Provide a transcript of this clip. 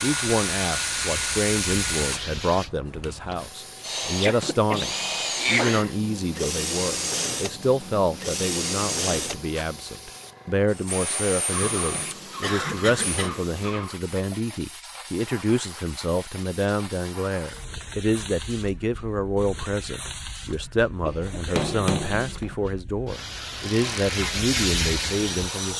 Each one asked what strange influence had brought them to this house, and yet astonished, even uneasy though they were, they still felt that they would not like to be absent. Bear de Morcerf in Italy. It is to rescue him from the hands of the banditti. He introduces himself to Madame Danglars. It is that he may give her a royal present. Your stepmother and her son pass before his door. It is that his Nubian may save them from the